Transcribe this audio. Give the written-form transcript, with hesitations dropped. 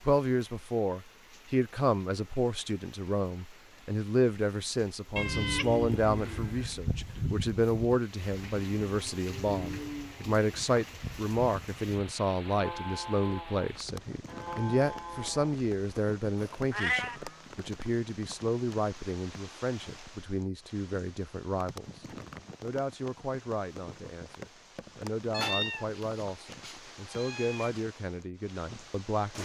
12 years before, he had come as a poor student to Rome, and had lived ever since upon some small endowment for research which had been awarded to him by the University of Bonn. It might excite remark if anyone saw a light in this lonely place, said he. And yet, for some years there had been an acquaintanceship, which appeared to be slowly ripening into a friendship between these two very different rivals. No doubt you were quite right not to answer, and no doubt I'm quite right also. And so again, my dear Kennedy, good night.